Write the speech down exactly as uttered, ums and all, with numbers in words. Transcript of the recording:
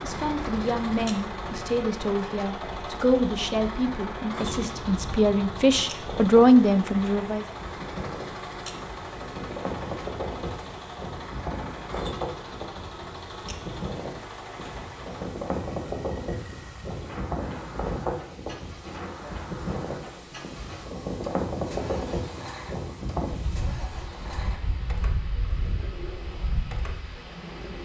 Aston Korea men stay, they told here, to go with the shell people and assist in spearing fish or drawing them from the river.